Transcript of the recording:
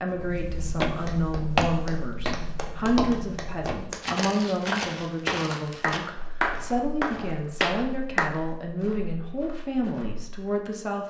emigrate to some unknown warm rivers, hundreds of peasants, among them the Bogatyrovo folk, suddenly began selling their cattle and moving in whole families toward the south.